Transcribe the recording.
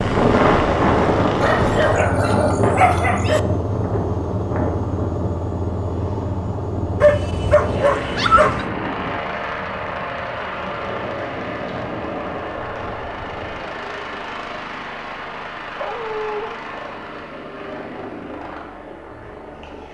(no speech)